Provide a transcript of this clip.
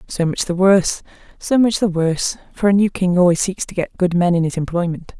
So much the worse, so much the worse, for a new king always seeks to get good men in his employment.